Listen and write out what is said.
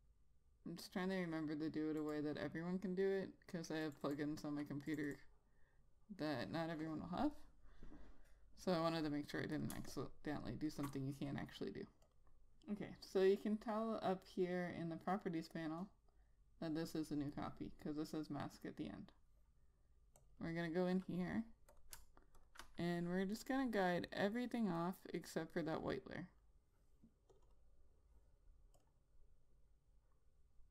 I'm just trying to remember to do it a way that everyone can do it, because I have plugins on my computer that not everyone will have. So I wanted to make sure I didn't accidentally do something you can't actually do. Okay, so you can tell up here in the properties panel that this is a new copy, because it says mask at the end. We're going to go in here, and we're just going to guide everything off except for that white layer.